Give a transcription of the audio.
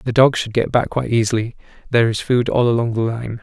The dog should get back quite easily. There is food all along the line.